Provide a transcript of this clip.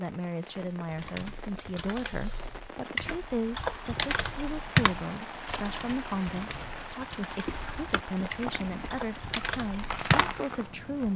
that Marius should admire her since he adored her, but the truth is that this little schoolgirl, fresh from the convent, talked with exquisite penetration and uttered, at times, all sorts of true and